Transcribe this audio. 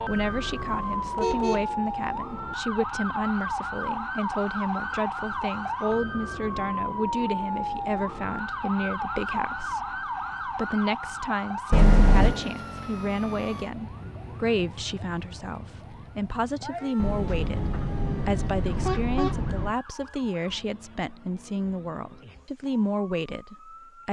Whenever she caught him slipping away from the cabin, she whipped him unmercifully and told him what dreadful things old Mr. d'Arnaud would do to him if he ever found him near the big house. But the next time Samson had a chance, he ran away again. Grave she found herself, and positively more weighted, as by the experience of the lapse of the years she had spent in seeing the world.